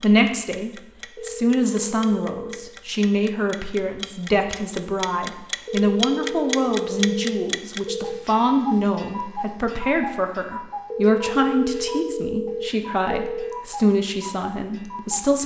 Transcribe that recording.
The next day, as soon as the sun rose, she made her appearance, decked as a bride, in the wonderful robes and jewels which the fond gnome had prepared for her. "You are trying to tease me," she cried, as soon as she saw him, but still